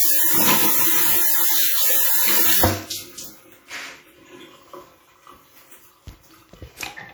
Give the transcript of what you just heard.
(no speech)